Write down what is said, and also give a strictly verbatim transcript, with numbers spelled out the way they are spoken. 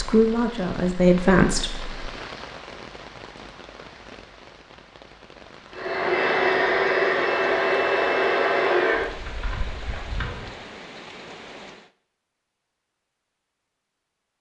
grew larger as they advanced.